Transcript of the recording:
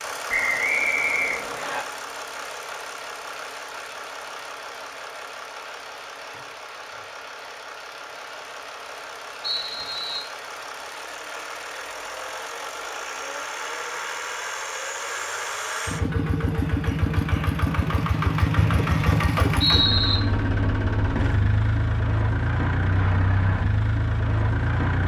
(no speech)